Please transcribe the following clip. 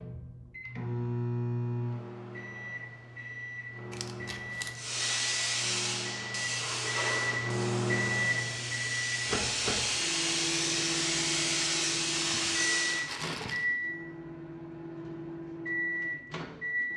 (no speech)